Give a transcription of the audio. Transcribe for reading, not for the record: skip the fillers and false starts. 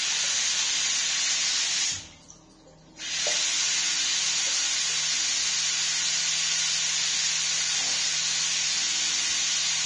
(no speech)